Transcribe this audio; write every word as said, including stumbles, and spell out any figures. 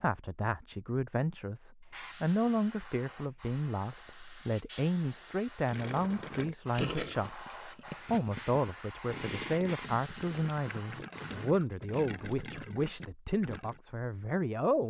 After that she grew adventurous, and no longer fearful of being lost, led Amy straight down a long street lined with shops, almost all of which were for the sale of articles and ivory. No wonder the old witch wished the tinder box for her very own.